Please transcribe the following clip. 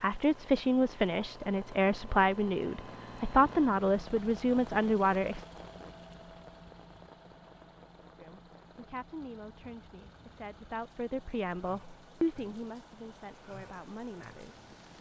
After its fishing was finished and its air supply renewed, I thought the Nautilus would resume its underwater exploration. When Captain Nemo turned to me, I said without further preamble, "You think he must have been sent for about money matters?"